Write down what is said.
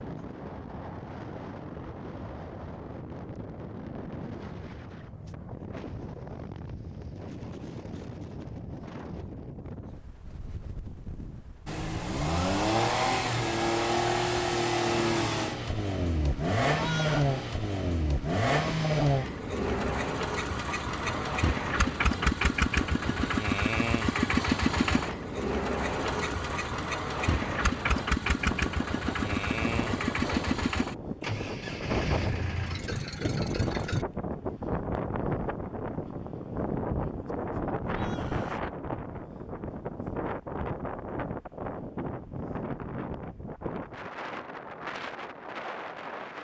(no speech)